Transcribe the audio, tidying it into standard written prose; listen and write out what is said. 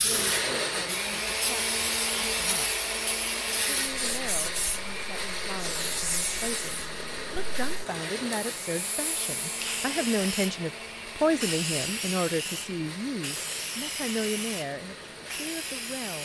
Look dumbfounded in that absurd fashion. I have no intention of poisoning him in order to see you, multi-millionaire, clear of the realm.